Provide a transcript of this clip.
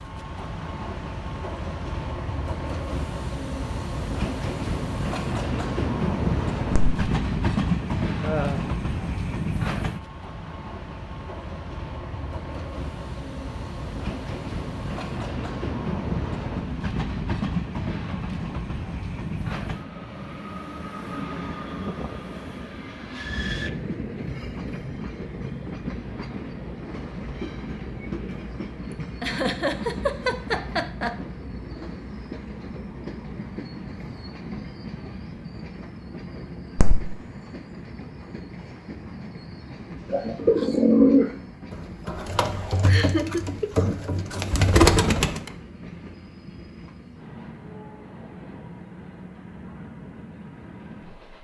(no speech)